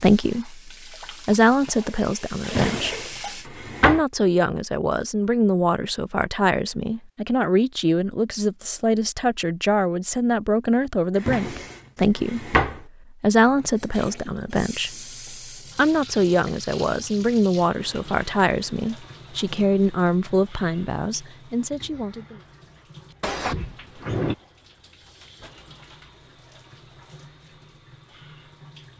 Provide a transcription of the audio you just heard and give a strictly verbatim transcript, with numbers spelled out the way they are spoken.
Thank you. As Alan set the pails down on the bench. I'm not so young as I was, and bringing the water so far tires me. I cannot reach you, and it looks as if the slightest touch or jar would send that broken earth over the brink. Thank you. As Alan set the pails down on the bench. I'm not so young as I was, and bringing the water so far tires me. She carried an armful of pine boughs, and said she wanted them.